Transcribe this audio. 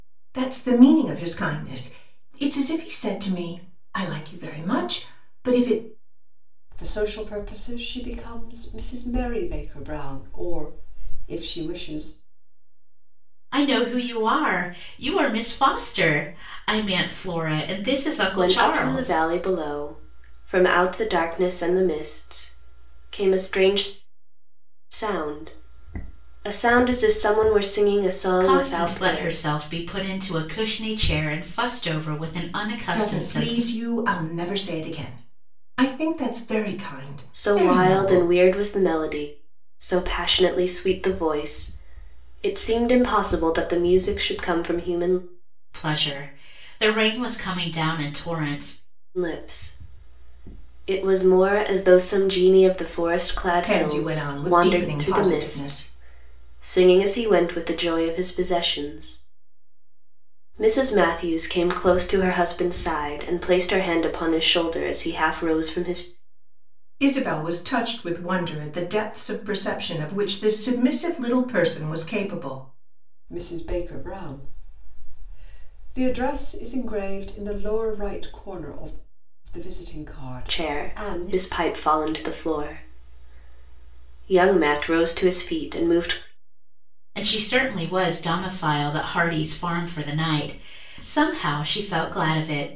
That's the meaning of his kindness. It's as if he said to me, I like you very much, but if it... For social purposes, she becomes Mrs. Mary Baker Brown, or, if she wishes... I know who you are. You are Miss Foster. I'm Aunt Flora, and this is Uncle Charles. Out from the valley below, from out the darkness and the mists, came a strange sound. A sound as if someone were singing a song without words. Constance let herself be put into a cushiony chair and fussed over with an unaccustomed sense of... Please you, I'll never say it again. I think that's very kind. So very wild noble. And weird was the melody, so passionately sweet the voice. It seemed impossible that the music should come from human pleasure. The rain was coming down in torrents. Lips. It was more as though some genie of the forest-clad hills wandered through the mist, singing as he went with the joy of his possessions. Mrs. Matthews came close to her husband's side and placed her hand upon his shoulder as he half rose from his... Isabel was touched with wonder at the depths of perception of which this submissive little person was capable. Mrs. Baker Brown. The address is engraved in the lower right corner of the visiting card. Chair, and his pipe fallen to the floor. Young Matt rose to his feet and moved... And she certainly was domiciled at Hardy's farm for the night. Somehow she felt glad of it.